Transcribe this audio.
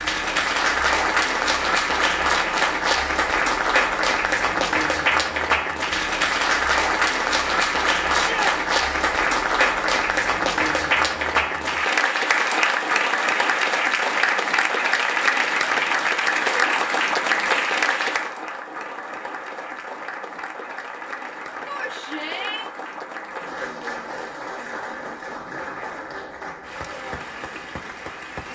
(no speech)